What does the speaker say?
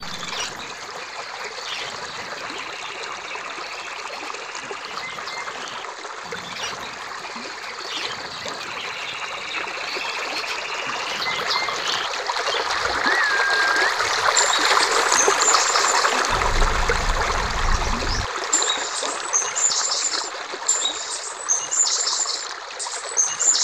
(no speech)